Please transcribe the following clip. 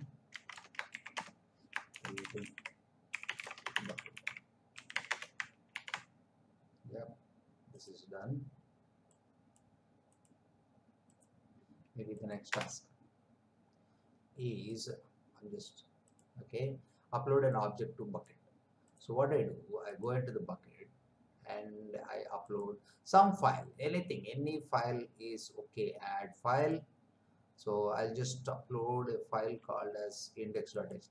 Yep, this is done. Maybe the next task is upload an object to bucket. So what I do, I go into the bucket and I upload some file, any file is okay. Add file. So I'll just upload a file called as index.html.